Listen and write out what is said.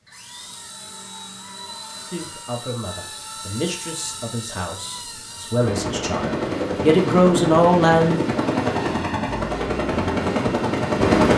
Of her mother, the mistress of his house, as well as his child, yet it grows in all lands.